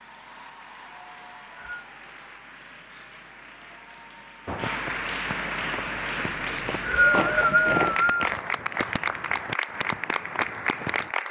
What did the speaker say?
(no speech)